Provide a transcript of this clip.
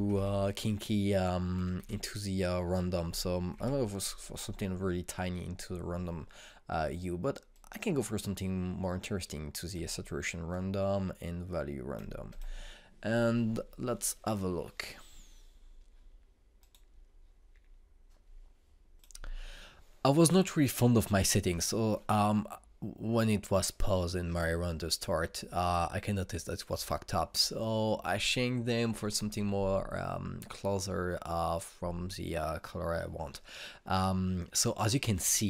kinky into the random, so I'm gonna go for something really tiny into the random hue, but I can go for something more interesting to the saturation random and value random. And let's have a look. I was not really fond of my settings, so when it was paused in my render start, I can notice that it was fucked up. So I changed them for something more closer from the color I want. So as you can see,